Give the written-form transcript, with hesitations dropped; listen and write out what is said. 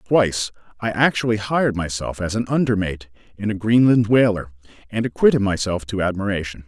Twice, I actually hired myself as an undermate in a Greenland whaler and acquitted myself to admiration.